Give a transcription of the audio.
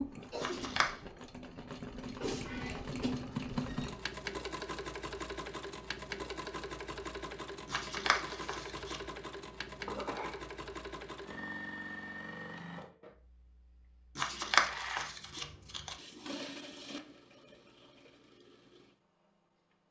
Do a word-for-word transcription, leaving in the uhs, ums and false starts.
(no speech)